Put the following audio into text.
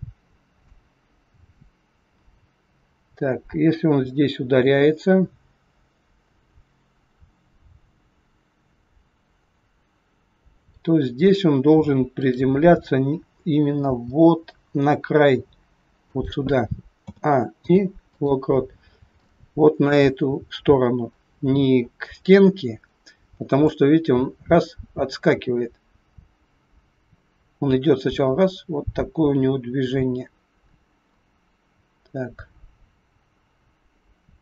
Так, если он здесь ударяется, то здесь он должен приземляться именно вот на край, вот сюда. И локрот вот на эту сторону, не к стенке, потому что, видите, он раз отскакивает. Он идет сначала раз, вот такое у него движение. Так.